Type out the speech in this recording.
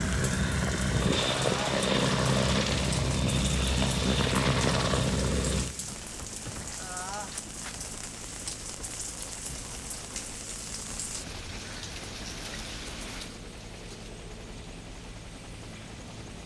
(no speech)